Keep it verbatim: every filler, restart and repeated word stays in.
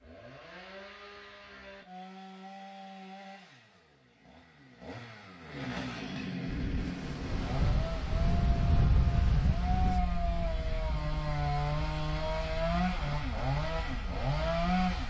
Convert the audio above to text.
(no speech)